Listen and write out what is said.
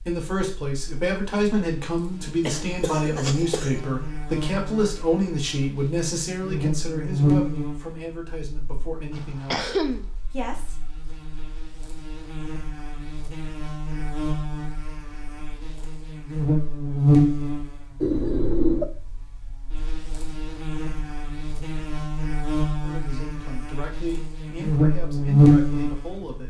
In the first place, if advertisement had come to be the standby of a newspaper, the capitalist owning the sheet would necessarily consider his revenue from advertisement before anything else. Yes? Directly and perhaps indirectly, the whole of it